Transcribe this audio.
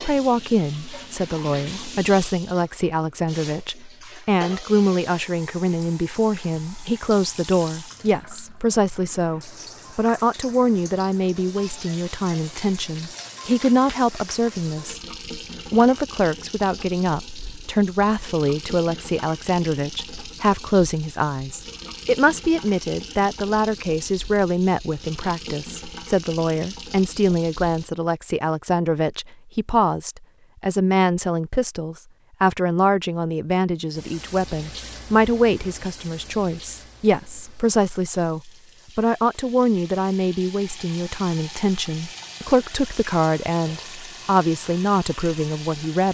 "Pray walk in," said the lawyer, addressing Alexey Alexandrovitch, and gloomily ushering Karenin in before him, he closed the door. "Yes, precisely so. But I ought to warn you that I may be wasting your time and attention." He could not help observing this. One of the clerks, without getting up, turned wrathfully to Alexey Alexandrovitch, half closing his eyes. "It must be admitted that the latter case is rarely met with in practice," said the lawyer, and stealing a glance at Alexey Alexandrovitch, he paused, as a man selling pistols, after enlarging on the advantages of each weapon, might await his customer's choice. "Yes, precisely so. But I ought to warn you that I may be wasting your time and attention." The clerk took the card and, obviously not approving of what he read